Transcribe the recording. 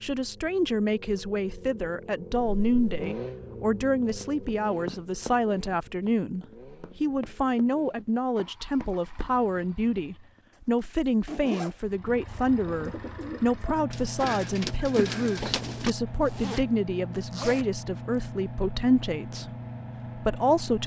Should a stranger make his way thither at dull noonday, or during the sleepy hours of the silent afternoon, he would find no acknowledged temple of power and beauty, no fitting fane for the great Thunderer, no proud facades and pillared roofs to support the dignity of this greatest of earthly potentates, but also to